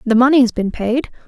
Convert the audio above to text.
The money has been paid.